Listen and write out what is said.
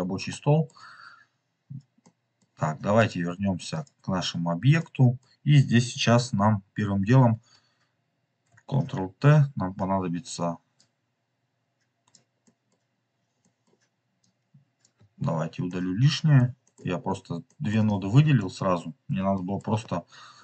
рабочий стол. Так, давайте вернемся к нашему объекту. И здесь сейчас нам первым делом Ctrl-T, нам понадобится, давайте удалю лишнее. Я просто две ноды выделил сразу. Мне надо было просто